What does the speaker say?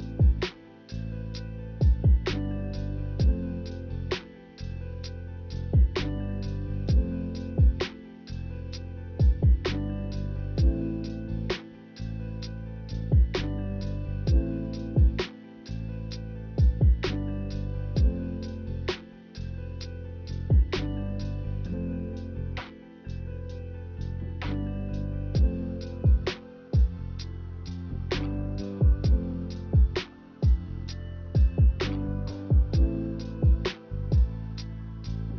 (no speech)